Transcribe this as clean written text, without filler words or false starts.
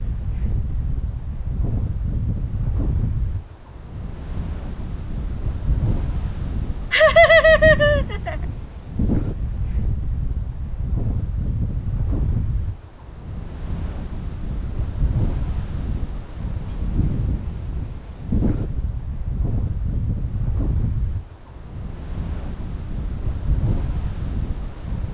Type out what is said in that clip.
(no speech)